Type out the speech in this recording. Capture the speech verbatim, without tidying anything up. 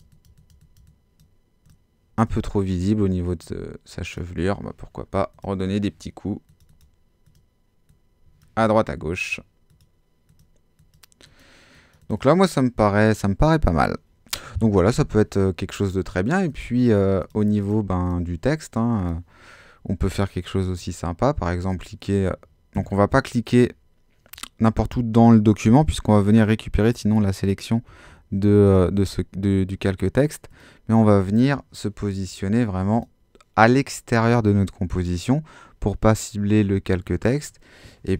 un peu trop visible au niveau de sa chevelure. Bah, pourquoi pas redonner des petits coups à droite à gauche. Donc là, moi, ça me paraît, ça me paraît pas mal. Donc voilà, ça peut être quelque chose de très bien. Et puis, euh, au niveau ben, du texte, hein, on peut faire quelque chose aussi sympa. Par exemple, cliquer... Donc on va pas cliquer n'importe où dans le document, puisqu'on va venir récupérer sinon la sélection de, de ce, de, du calque texte. Mais on va venir se positionner vraiment à l'extérieur de notre composition pour pas cibler le calque texte. Et